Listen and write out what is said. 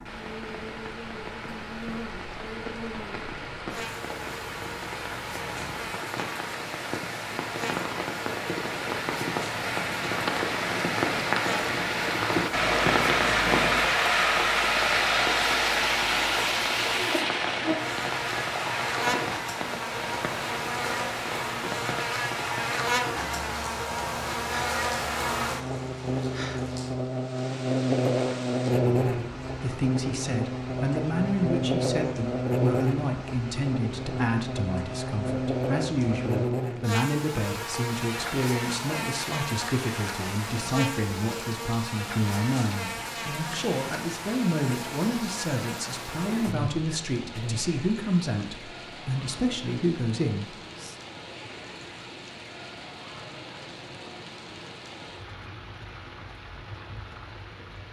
Things he said, and the manner in which he said them, were alike intended to add to my discomfort. As usual, the man in the bed seemed to experience not the slightest difficulty in deciphering what was passing through my mind. I'm sure at this very moment one of his servants is prowling about in the street to see who comes out, and especially who goes in.